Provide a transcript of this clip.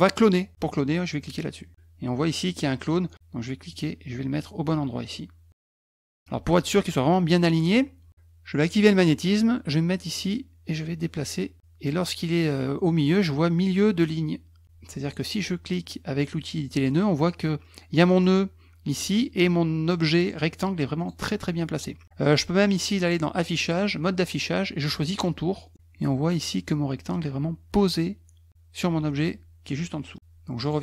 On va cloner. Pour cloner, je vais cliquer là-dessus. Et on voit ici qu'il y a un clone, donc je vais cliquer et je vais le mettre au bon endroit ici. Alors pour être sûr qu'il soit vraiment bien aligné, je vais activer le magnétisme, je vais me mettre ici et je vais déplacer. Et lorsqu'il est au milieu, je vois milieu de ligne. C'est-à-dire que si je clique avec l'outil éditer les nœuds, on voit qu'il y a mon nœud ici et mon objet rectangle est vraiment très bien placé. Je peux même ici aller dans affichage, mode d'affichage, et je choisis contour. Et on voit ici que mon rectangle est vraiment posé sur mon objet qui est juste en dessous. Donc je reviens